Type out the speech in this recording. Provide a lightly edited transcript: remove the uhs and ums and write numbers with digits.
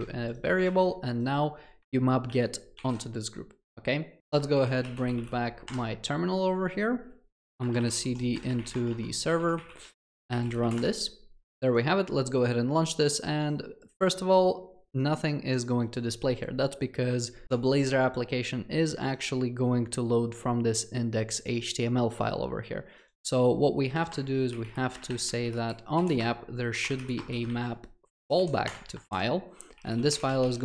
a variable, and now you map get onto this group. Okay, let's go ahead, bring back my terminal over here. I'm gonna cd into the server and run this. There we have it. Let's go ahead and launch this. And first of all, nothing is going to display here. That's because the Blazor application is actually going to load from this index.html file over here. So what we have to do is we have to say that on the app, there should be a map fallback to file. And this file is